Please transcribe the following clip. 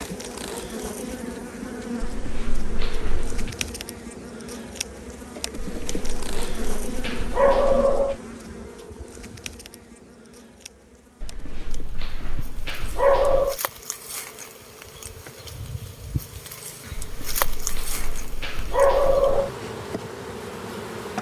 (no speech)